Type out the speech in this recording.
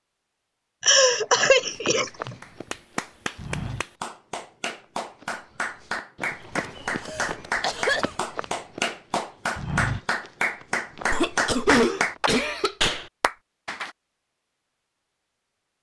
(no speech)